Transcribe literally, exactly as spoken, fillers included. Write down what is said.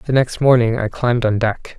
The next morning I climbed on deck.